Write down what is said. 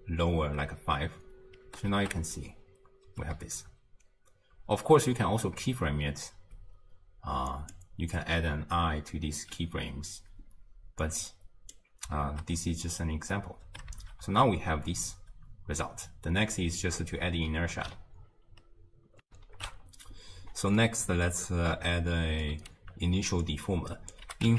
lower, like a 5. So now you can see we have this. Of course, you can also keyframe it. You can add an eye to these keyframes, but this is just an example. So now we have this result. The next is just to add inertia. So next, let's add a initial deformer. In